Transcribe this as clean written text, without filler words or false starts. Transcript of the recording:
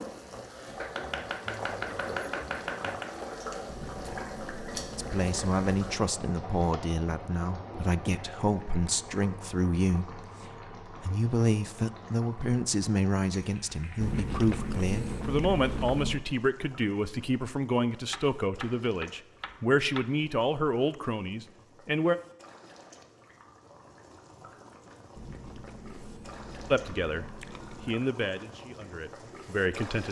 This place will have any trust in the poor dear lad now, but I get hope and strength through you. And you believe that though appearances may rise against him, he'll be proof clear? For the moment, all Mr. Tebrick could do was to keep her from going into Stokoe to the village, where she would meet all her old cronies, and where slept together, he in the bed and she under it, very contented.